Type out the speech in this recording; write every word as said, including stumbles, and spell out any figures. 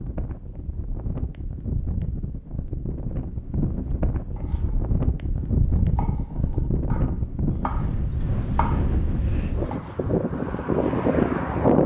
(no speech)